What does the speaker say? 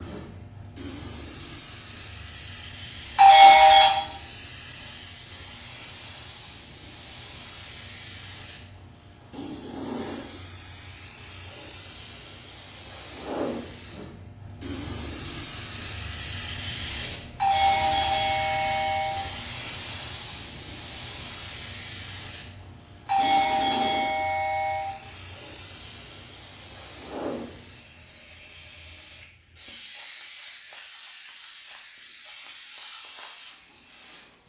(no speech)